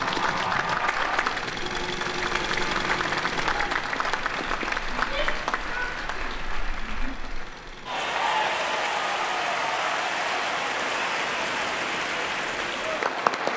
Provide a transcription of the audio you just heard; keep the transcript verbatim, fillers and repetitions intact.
(no speech)